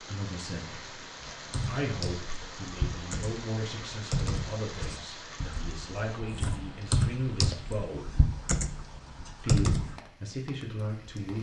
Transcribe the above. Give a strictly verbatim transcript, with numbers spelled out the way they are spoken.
And like I said, I hope he may be no more successful in other things than he is likely to be in swinging this bow field, as if he should like to win.